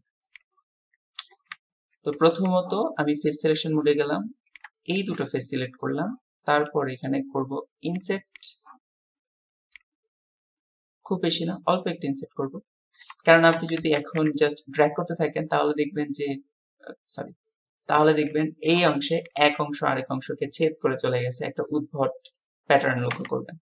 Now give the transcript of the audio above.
তো প্রথমত আমি ফেস সিলেকশন মোডে গেলাম, এই দুটো ফেস সিলেক্ট করলাম, তারপর এখানে করব ইনসেক্ট, খুব বেশি না, অল্প একটু ইনসেক্ট করব, কারণ আপনি যদি এখন জাস্ট ড্র্যাগ করতে থাকেন তাহলে দেখবেন এই অংশে এক অংশ আরেক অংশকে ছেদ করে চলে গেছে, একটা উদ্ভট প্যাটার্ন লক্ষ্য করবেন।